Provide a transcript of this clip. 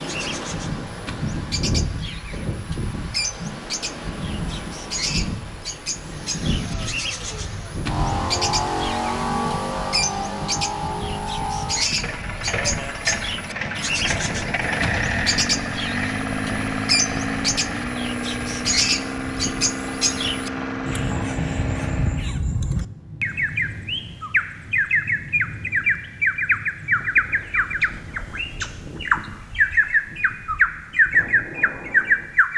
(no speech)